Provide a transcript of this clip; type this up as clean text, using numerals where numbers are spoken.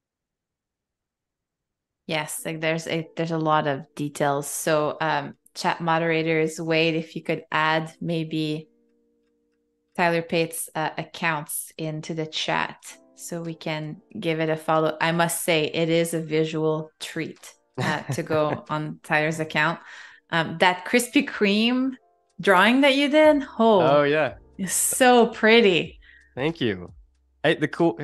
Yes, like there's a lot of details. So chat moderators, Wade, if you could add maybe Tyler Pate's accounts into the chat so we can give it a follow. I must say it is a visual treat to go on Tyler's account. That Krispy Kreme drawing that you did, oh yeah, it's so pretty. Thank you. The cool